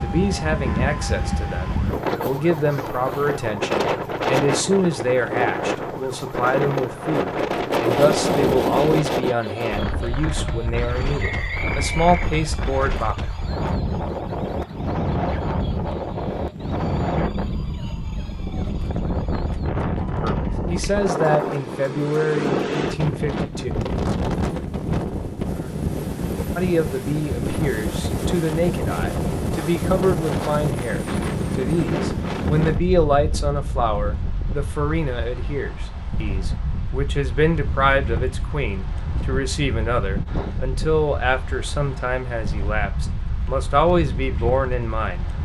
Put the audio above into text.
The bees having access to them will give them proper attention, and as soon as they are hatched, will supply them with food, and thus they will always be on hand for use when they are needed. A small pasteboard box. He says that in February 1852, the body of the bee appears, to the naked eye, to be covered with fine hairs. To these, when the bee alights on a flower, the farina adheres. Bees, which has been deprived of its queen, to receive another, until after some time has elapsed, must always be borne in mind